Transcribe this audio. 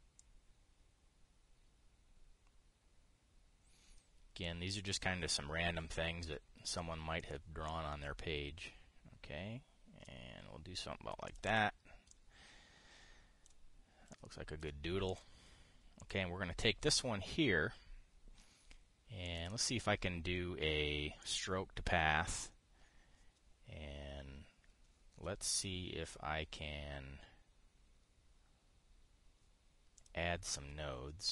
Again, these are just kind of some random things that someone might have drawn on their page. Okay, and we'll do something about like that. That looks like a good doodle. Okay, and we're going to take this one here, and let's see if I can do a stroke to path. And let's see if I can add some nodes.